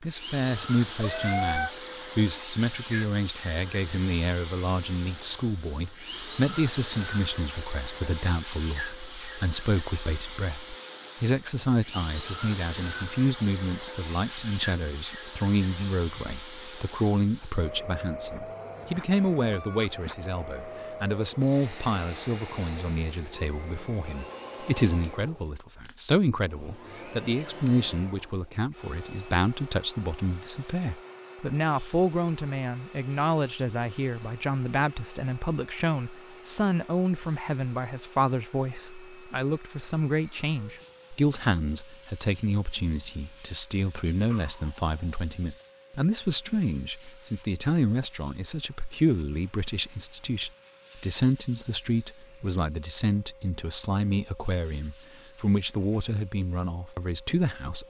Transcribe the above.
This fair, smooth-faced young man, whose symmetrically arranged hair gave him the air of a large and neat schoolboy, met the Assistant Commissioner's request with a doubtful look, and spoke with bated breath. His exercised eyes had made out in the confused movements of lights and shadows thronging the roadway, the crawling approach of a hansom. He became aware of the waiter at his elbow, and of a small pile of silver coins on the edge of the table before him. It is an incredible little fact, so incredible that the explanation which will account for it is bound to touch the bottom of this affair. But now a full-grown man, acknowledged as I hear by John the Baptist and in public shown, son owned from heaven by his father's voice, I looked for some great change. Gilt hands had taken the opportunity to steal through no less than 25 minutes. And this was strange, since the Italian restaurant is such a peculiarly British institution. Descent into the street was like the descent into a slimy aquarium, from which the water had been run off to the house